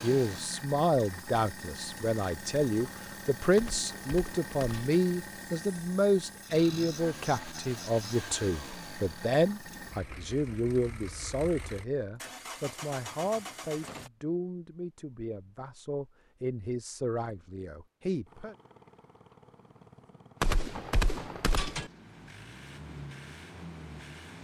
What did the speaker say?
You'll smile doubtless when I tell you the prince looked upon me as the most amiable captive of the two. But then, I presume you will be sorry to hear that my hard fate doomed me to be a vassal in his seraglio.